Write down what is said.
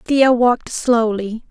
Thea walked slowly,